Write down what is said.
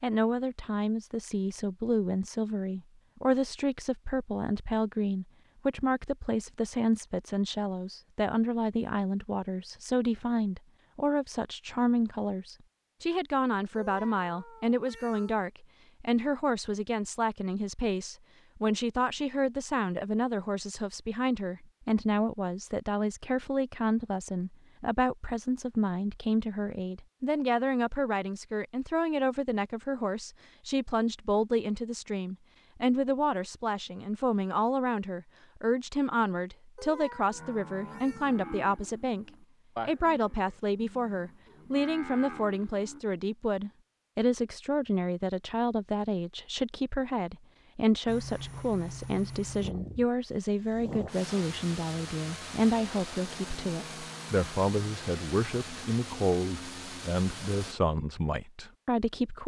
At no other time is the sea so blue and silvery, or the streaks of purple and pale green, which mark the place of the sandspits and shallows that underlie the island waters, so defined, or of such charming colors. She had gone on for about a mile, and it was growing dark, and her horse was again slackening his pace, when she thought she heard the sound of another horse's hoofs behind her. And now it was that Dolly's carefully conned lesson about presence of mind came to her aid. Then gathering up her riding skirt and throwing it over the neck of her horse, she plunged boldly into the stream, and with the water splashing and foaming all around her, urged him onward till they crossed the river and climbed up the opposite bank. A bridle path lay before her, leading from the fording place through a deep wood. It is extraordinary that a child of that age should keep her head and show such coolness and decision. Yours is a very good resolution, Dolly dear, and I hope you'll keep to it. Their fathers had worshipped in the cold and their sons might. Try to keep cool.